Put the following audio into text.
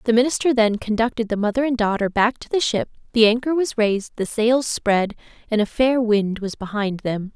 The minister then conducted the mother and daughter back to the ship. The anchor was raised, the sails spread, and a fair wind was behind them.